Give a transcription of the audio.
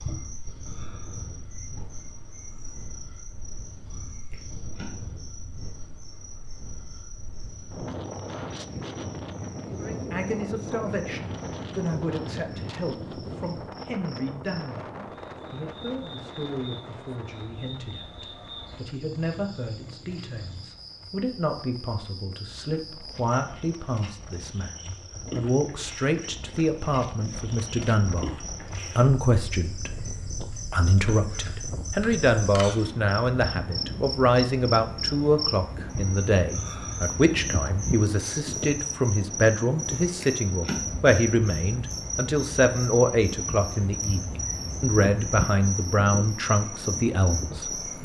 Agonies of starvation, then I would accept help from Henry Dunlop. He had heard the story of the forgery hinted at, but he had never heard its details. Would it not be possible to slip quietly past this man and walk straight to the apartment of Mr. Dunbar, unquestioned, uninterrupted? Henry Dunbar was now in the habit of rising about 2 o'clock in the day, at which time he was assisted from his bedroom to his sitting room, where he remained until 7 or 8 o'clock in the evening, and read behind the brown trunks of the elms.